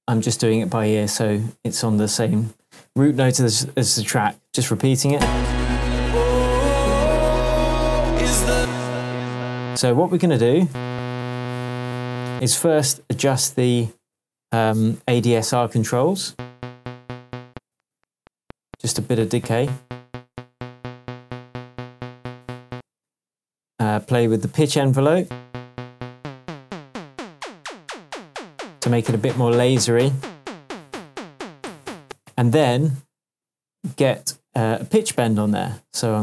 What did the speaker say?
I'm just doing it by ear, so it's on the same root note as the track, just repeating it. So what we're going to do is first adjust the ADSR controls. Just a bit of decay. Play with the pitch envelope to make it a bit more lasery. And then get a pitch bend on there. So